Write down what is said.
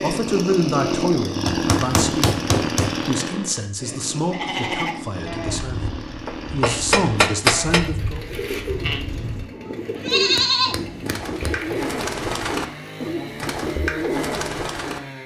Offer to Moon thy toil by speed, whose incense is the smoke of the campfire to the south, whose song is the sound of God.